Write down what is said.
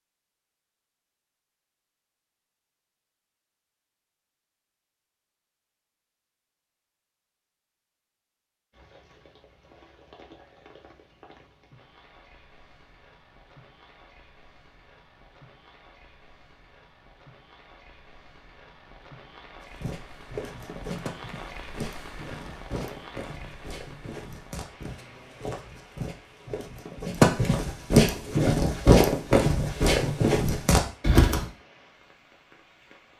(no speech)